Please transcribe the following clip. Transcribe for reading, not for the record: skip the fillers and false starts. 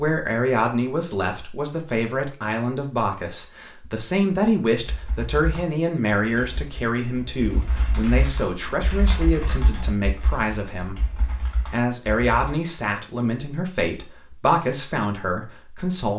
Where Ariadne was left was the favourite island of Bacchus, the same that he wished the Tyrrhenian mariners to carry him to, when they so treacherously attempted to make prize of him. As Ariadne sat lamenting her fate, Bacchus found her, consoled